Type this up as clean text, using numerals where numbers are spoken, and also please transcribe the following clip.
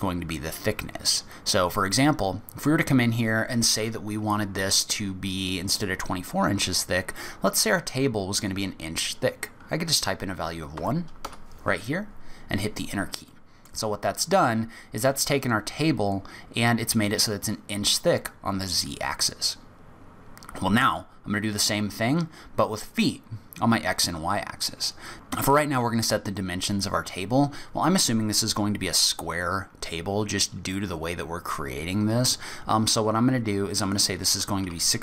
going to be the thickness. So for example, if we were to come in here and say that we wanted this to be, instead of 24 inches thick, let's say our table was going to be an inch thick. I could just type in a value of 1 right here and hit the enter key. So what that's done is that's taken our table and it's made it so it's an inch thick on the z-axis. Well, now I'm going to do the same thing, but with feet on my x and y axis. For right now, we're going to set the dimensions of our table. Well, I'm assuming this is going to be a square table just due to the way that we're creating this. So what I'm going to do is I'm going to say this is going to be